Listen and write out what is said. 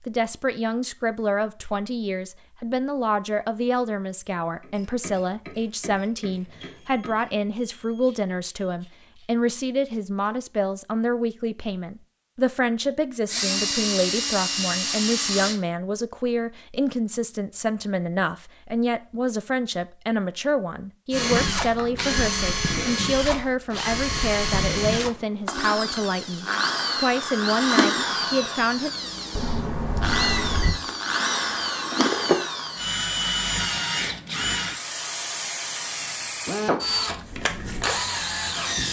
The desperate young scribbler of 20 years had been the lodger of the elder Miss Gower, and Priscilla, aged 17, had brought in his frugal dinners to him, and receipted his modest bills on their weekly payment. The friendship existing between Lady Throckmorton and this young man was a queer, inconsistent sentiment enough, and yet was a friendship, and a mature one. He had worked steadily for her sake, and shielded her from every care that it lay within his power to lighten. Twice in one night he had found him